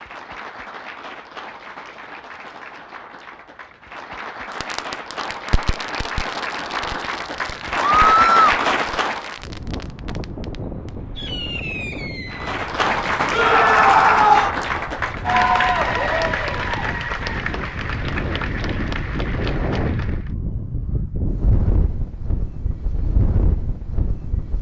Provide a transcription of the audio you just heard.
(no speech)